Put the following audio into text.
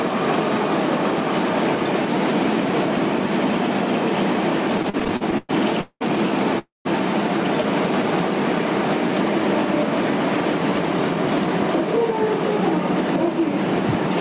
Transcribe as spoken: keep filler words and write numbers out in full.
(no speech)